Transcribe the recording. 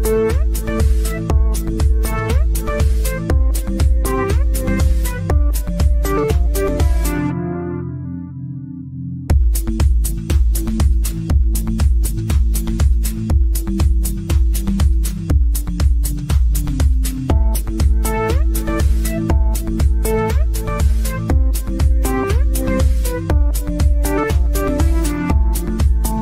(no speech)